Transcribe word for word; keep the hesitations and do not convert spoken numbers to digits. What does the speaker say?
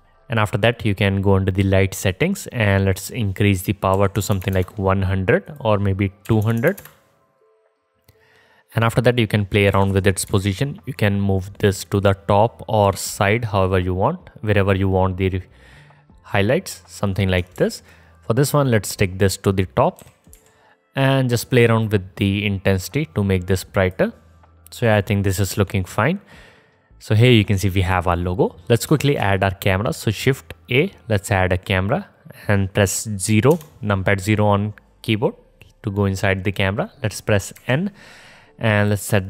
And after that, you can go under the light settings and let's increase the power to something like one hundred or maybe two hundred. And after that, you can play around with its position. You can move this to the top or side, however you want, wherever you want the highlights, something like this. For this one, let's take this to the top and just play around with the intensity to make this brighter. So yeah, I think this is looking fine. So here you can see we have our logo. Let's quickly add our camera. So Shift A, let's add a camera and press zero, numpad zero on keyboard to go inside the camera. Let's press N and let's set